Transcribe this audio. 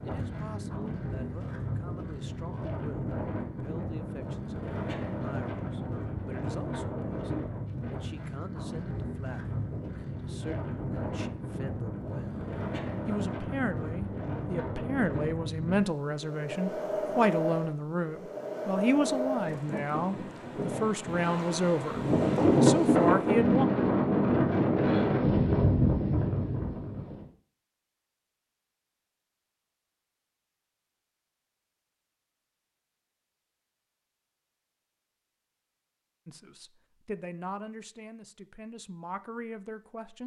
It is possible that an uncommonly strong will compelled the affections of her admirers, but it is also possible that she condescended to flatter, and it is certain that she fed them well. He apparently was a mental reservation, quite alone in the room. Well, he was alive now. The first round was over. So far, he had won. Did they not understand the stupendous mockery of their questions?